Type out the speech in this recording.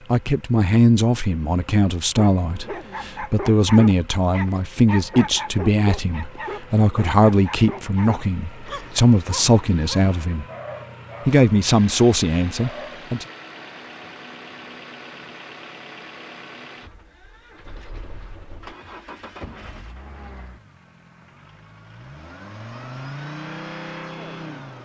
I kept my hands off him on account of Starlight, but there was many a time my fingers itched to be at him, and I could hardly keep from knocking some of the sulkiness out of him. He gave me some saucy answer,